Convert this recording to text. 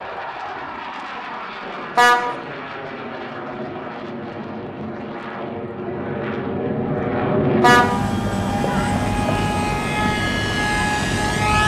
(no speech)